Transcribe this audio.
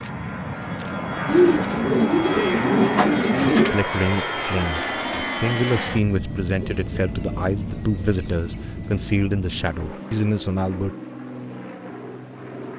Flickering flame. A singular scene which presented itself to the eyes of the two visitors, concealed in the shadow. Uneasiness on Albert.